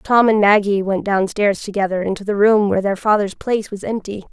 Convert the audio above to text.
Tom and Maggie went downstairs together into the room where their father's place was empty.